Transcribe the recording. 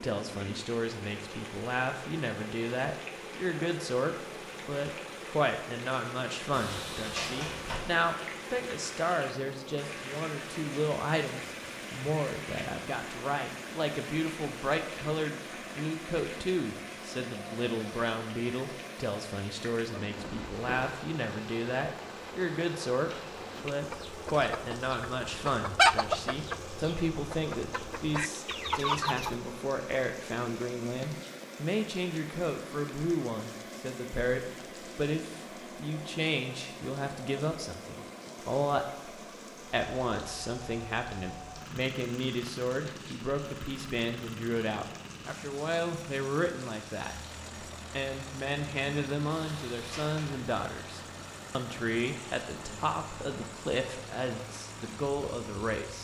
tells funny stories and makes people laugh. You never do that. You're a good sort, but quiet and not much fun, don't you see? Now, pick the stars, there's just one or two little items more that I've got to write, like a beautiful bright-colored blue coat too, said the little brown beetle. Tells funny stories and makes people laugh. You never do that. You're a good sort, but quiet and not much fun, don't you see? Some people think that these things happened before Eric found Greenland. You may change your coat for a blue one, said the parrot, but if you change, you'll have to give up something. All at once, something happened to him. Making need a sword, he broke the peace band and drew it out. After a while, they were written like that, and men handed them on to their sons and daughters. One tree at the top of the cliff as the goal of the race.